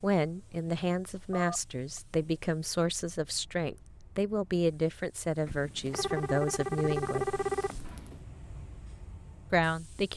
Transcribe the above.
When, in the hands of masters, they become sources of strength, they will be a different set of virtues from those of New England. Brown, they